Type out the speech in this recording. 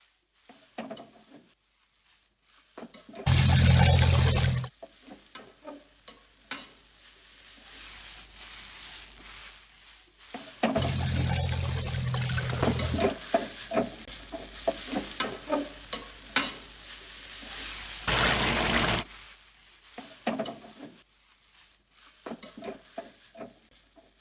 (no speech)